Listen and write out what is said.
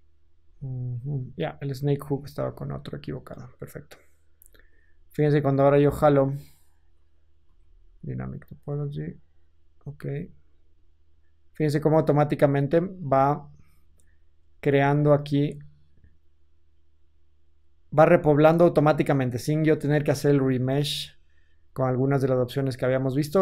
Ya, el snake hook estaba con otro equivocado. Perfecto. Fíjense, cuando ahora yo jalo Dynamic Topology, ok, fíjense cómo automáticamente va creando aquí, va repoblando automáticamente sin yo tener que hacer el remesh con algunas de las opciones que habíamos visto.